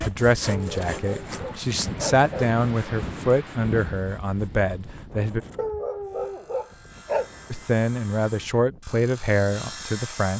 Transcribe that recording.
a dressing jacket. She sat down with her foot under her on the bed. That had been thin and rather short plait of hair to the front.